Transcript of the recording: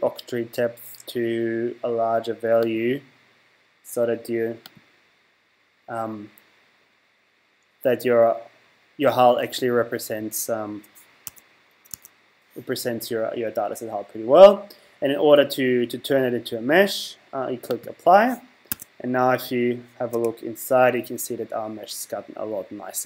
octree depth to a larger value so that your hull actually represents your dataset hull pretty well. And in order to turn it into a mesh, you click apply, and now if you have a look inside, you can see that our mesh has gotten a lot nicer.